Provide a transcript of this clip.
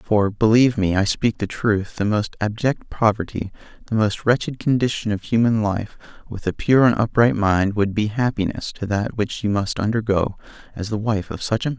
For, believe me, I speak the truth, the most abject poverty, the most wretched condition of human life, with a pure and upright mind, would be happiness to that which you must undergo as the wife of such a